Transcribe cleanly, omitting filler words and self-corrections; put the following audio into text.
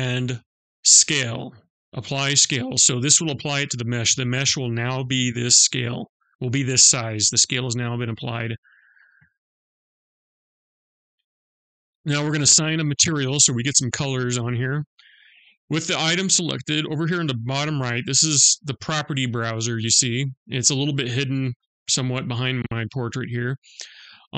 and scale. Apply scale. So this will apply it to the mesh. The mesh will now be this scale, will be this size. The scale has now been applied. Now we're going to assign a material so we get some colors on here. With the item selected, over here in the bottom right, this is the property browser you see. It's a little bit hidden somewhat behind my portrait here.